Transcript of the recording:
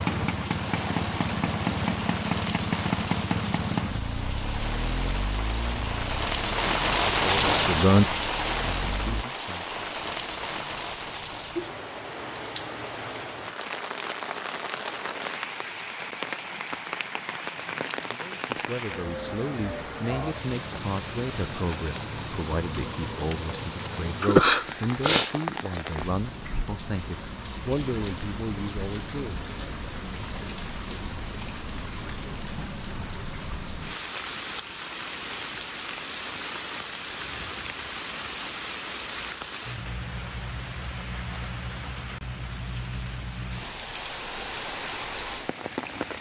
Weather very slowly may yet make far greater progress, provided they keep always to the straight road when they see either run or sank it. Wondering when people use all their tools.